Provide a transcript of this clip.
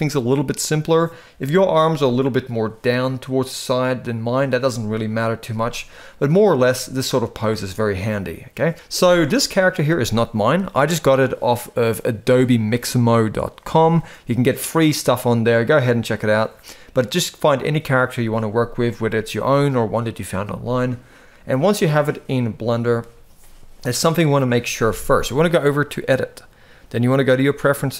things a little bit simpler. If your arms are a little bit more down towards the side than mine, that doesn't really matter too much, but more or less this sort of pose is very handy, okay? So this character here is not mine. I just got it off of adobemixamo.com. You can get free stuff on there. Go ahead and check it out. But just find any character you want to work with, whether it's your own or one that you found online. And once you have it in Blender, there's something you want to make sure first. You want to go over to Edit. Then you want to go to your preferences.